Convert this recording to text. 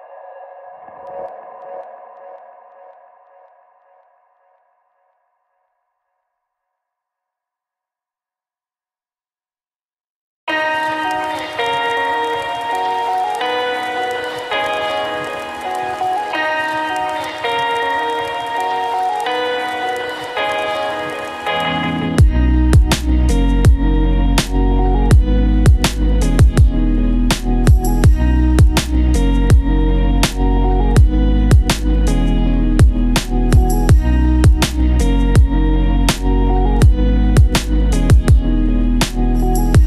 (no speech)